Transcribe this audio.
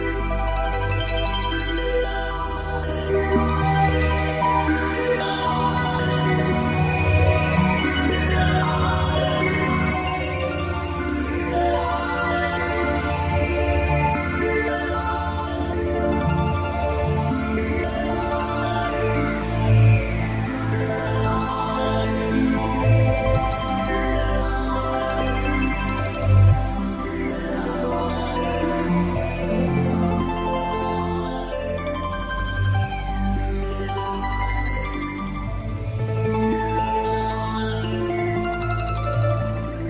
(no speech)